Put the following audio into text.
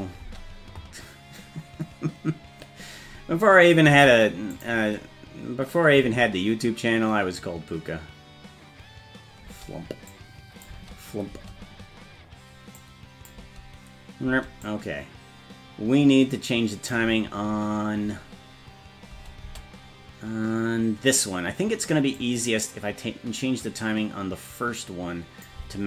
Before I even had the YouTube channel, I was called Puka. Flump. Flump. Okay. We need to change the timing on this one. I think it's going to be easiest if I change the timing on the first one to